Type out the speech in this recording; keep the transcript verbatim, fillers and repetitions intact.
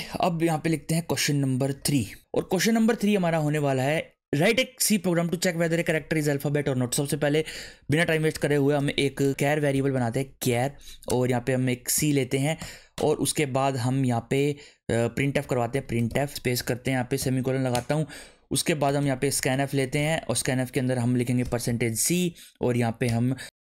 अब यहाँ पे लिखते हैं क्वेश्चन नंबर थ्री, और क्वेश्चन नंबर थ्री हमारा होने वाला है राइट एक C program to check whether a character is alphabet और नॉट। सबसे पहले बिना टाइम वेस्ट करे हुए हम एक कैर वेरिएबल बनाते हैं कैर, और यहाँ पे हम एक सी लेते हैं और उसके बाद हम यहाँ पे प्रिंट एफ करवाते हैं, प्रिंट एफ स्पेस करते हैं, यहाँ पे सेमीकोलन लगाता हूँ। उसके बाद हम यहाँ पे स्कैन एफ लेते हैं और स्कैन एफ के अंदर हम लिखेंगे परसेंटेज सी और यहाँ पे हम